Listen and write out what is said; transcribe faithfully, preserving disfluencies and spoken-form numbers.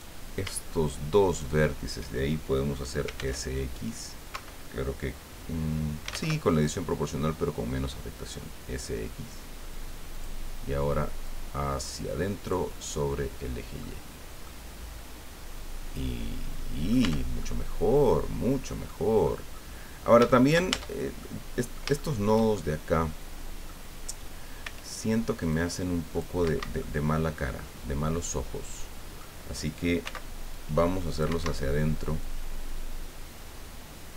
estos dos vértices de ahí podemos hacer S X. Claro que mmm, sí, con la edición proporcional, pero con menos afectación. S X. Y ahora hacia adentro sobre el eje Y. Y, y mucho mejor, mucho mejor. Ahora también eh, est estos nodos de acá siento que me hacen un poco de, de, de mala cara, de malos ojos. Así que vamos a hacerlos hacia adentro.